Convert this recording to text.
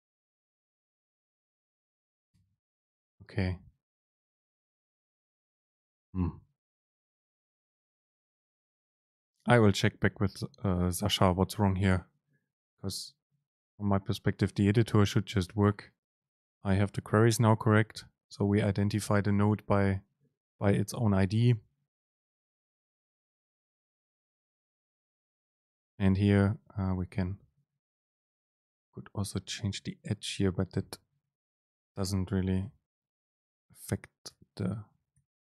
Okay. I will check back with Sasha what's wrong here. Because from my perspective, the editor should just work. I have the queries now correct. So we identify the node by its own ID. And here we could also change the edge here, but that doesn't really affect the